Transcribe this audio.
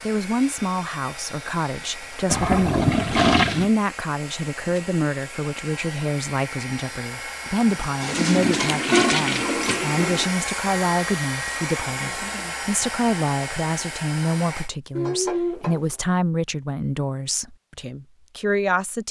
There was one small house, or cottage, just with a name, and in that cottage had occurred the murder for which Richard Hare's life was in jeopardy. Depend upon it, it was no good connected with them, and wishing Mr. Carlyle good night, he departed. Mr. Carlyle could ascertain no more particulars, and it was time Richard went indoors. Curiosity